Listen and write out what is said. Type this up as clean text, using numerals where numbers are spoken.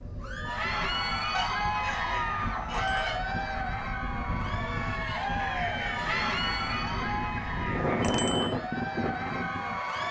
(no speech)